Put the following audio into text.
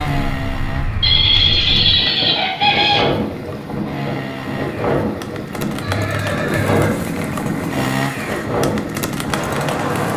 (no speech)